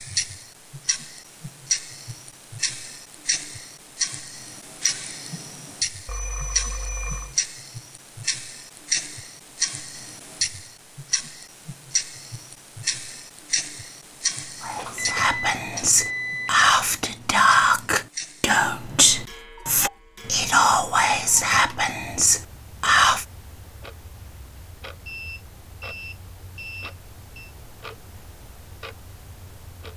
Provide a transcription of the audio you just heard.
After dark, don't. It always happens after.